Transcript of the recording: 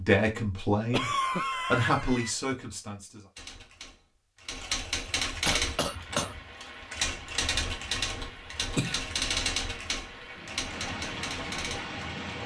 dare complain, unhappily circumstanced as